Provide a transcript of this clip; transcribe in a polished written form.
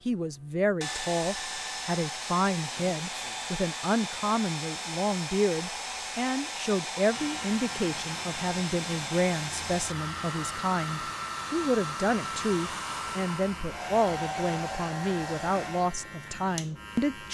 He was very tall, had a fine head with an uncommonly long beard, and showed every indication of having been a grand specimen of his kind. He would have done it too, and then put all the blame upon me without loss of time.